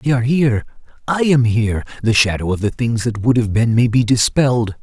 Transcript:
They are here. I am here. The shadow of the things that would have been may be dispelled.